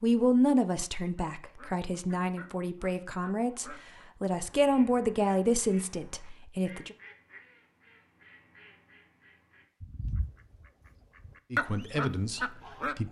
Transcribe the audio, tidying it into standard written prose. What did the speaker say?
"We will none of us turn back," cried his 49 brave comrades. "Let us get on board the galley this instant, and if the evidence